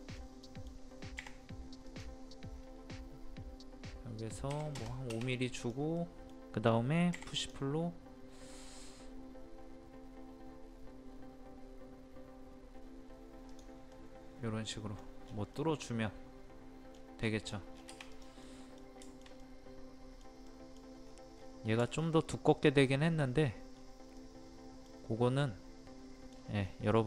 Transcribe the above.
여기서 뭐 한 5mm 주고 그 다음에 푸시풀로 이런 식으로 뭐 뚫어주면 되겠죠. 얘가 좀 더 두껍게 되긴 했는데 그거는 여러분